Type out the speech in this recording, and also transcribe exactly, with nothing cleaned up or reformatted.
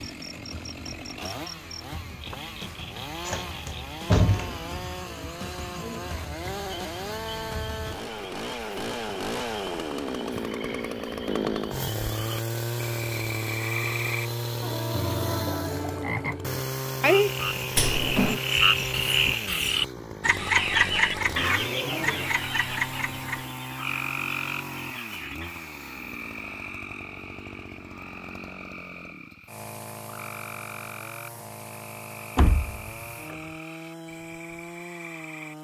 (no speech)